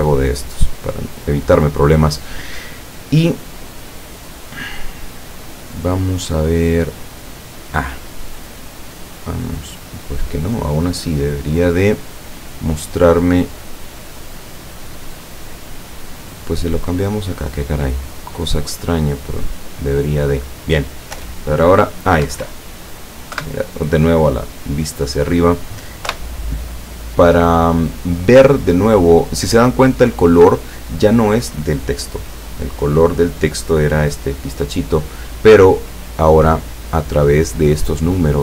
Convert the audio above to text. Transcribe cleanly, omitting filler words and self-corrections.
hago de estos para evitarme problemas. Y vamos a ver, vamos, pues que no, aún así debería de mostrarme, pues si lo cambiamos acá, que caray, cosa extraña, pero debería de, bien, pero ahora, ahí está. Mira, de nuevo a la vista hacia arriba para ver de nuevo. Si se dan cuenta, el color ya no es del texto, el color del texto era este pistachito, pero ahora a través de estos números